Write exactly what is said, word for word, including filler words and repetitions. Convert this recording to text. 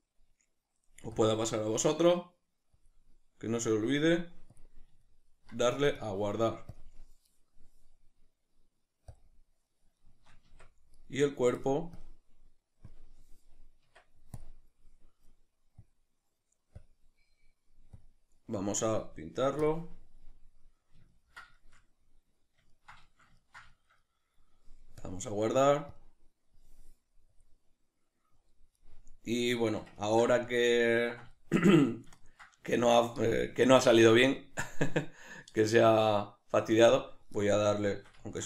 os pueda pasar a vosotros, que no se olvide darle a guardar. Y el cuerpo vamos a pintarlo. Vamos a guardar. Y bueno, ahora que, que, no, ha, eh, que no ha salido bien, que se ha fastidiado, voy a darle, aunque